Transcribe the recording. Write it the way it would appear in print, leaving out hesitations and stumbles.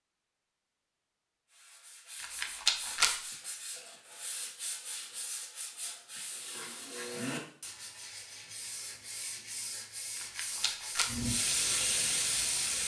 (no speech)